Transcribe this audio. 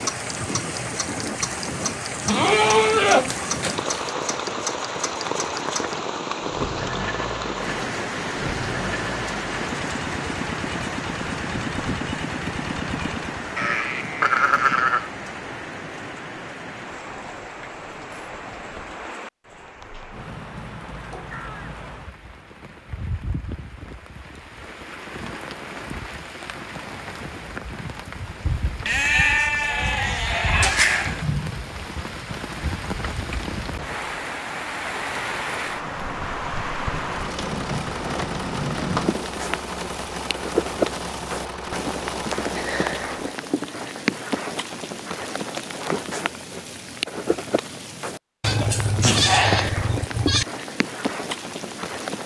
(no speech)